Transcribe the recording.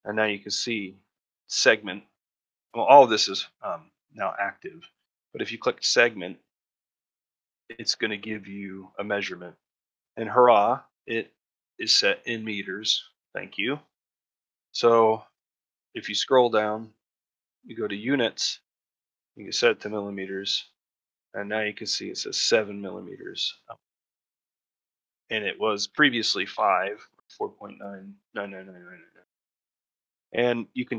And now you can see segment. Well, all of this is now active. But if you click segment, it's going to give you a measurement. And hurrah, it is set in meters. Thank you. So if you scroll down, you go to units, you can set it to millimeters. And now you can see it says 7 millimeters. And it was previously 5, 4.99999. And you can